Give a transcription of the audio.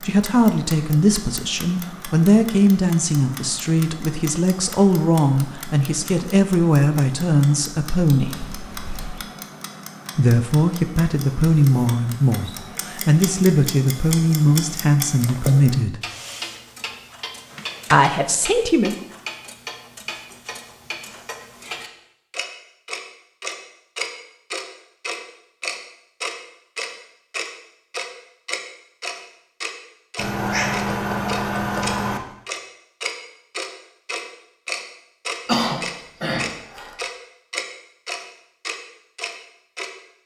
She had hardly taken this position when there came dancing up the street, with his legs all wrong and his head everywhere by turns, a pony. Therefore he patted the pony more and more, and this liberty the pony most handsomely permitted. I have sent him a...